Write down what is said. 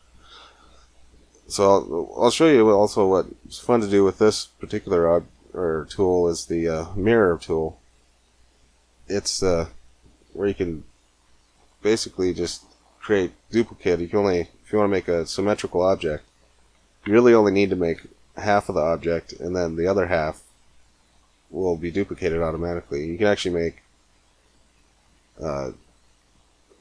So I'll show you also what's fun to do with this particular tool is the mirror tool. It's where you can basically just create duplicate. If you want to make a symmetrical object, you really only need to make half of the object, and then the other half will be duplicated automatically. You can actually make